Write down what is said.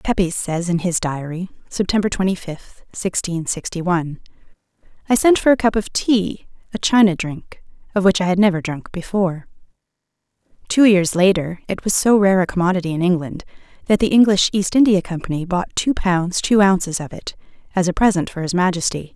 Pepys says in his diary, September 25th, 1661, "I sent for a cup of tea, a China drink, of which I had never drunk before." 2 years later, it was so rare a commodity in England that the English East India Company bought £2 2 ounces of it as a present for His Majesty.